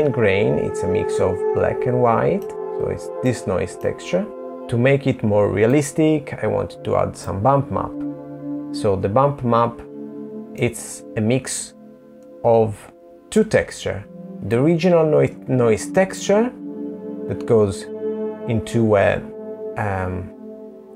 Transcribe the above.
grain, it's a mix of black and white, so it's this noise texture. To make it more realistic, I wanted to add some bump map. So the bump map, it's a mix of two textures. The original noise texture that goes into a